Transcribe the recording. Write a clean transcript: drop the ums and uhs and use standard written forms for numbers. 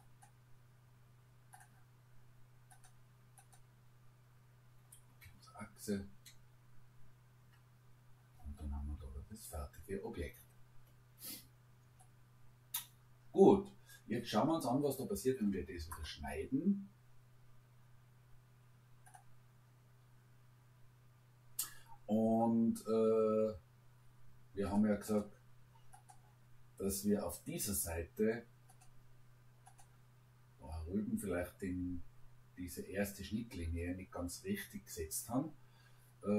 Achse. Und dann haben wir dort das fertige Objekt. Gut, jetzt schauen wir uns an, was da passiert, wenn wir das wieder schneiden. Und wir haben ja gesagt, dass wir auf dieser Seite da drüben vielleicht diese erste Schnittlinie nicht ganz richtig gesetzt haben.